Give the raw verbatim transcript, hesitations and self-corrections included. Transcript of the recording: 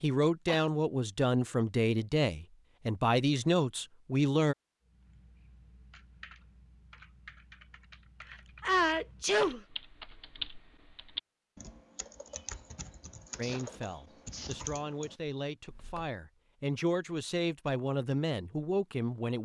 He wrote down what was done from day to day, and by these notes, we learn. Achoo! Rain fell. The straw in which they lay took fire, and George was saved by one of the men, who woke him when it